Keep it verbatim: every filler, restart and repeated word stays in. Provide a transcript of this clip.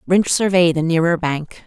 Rinch surveyed the nearer bank.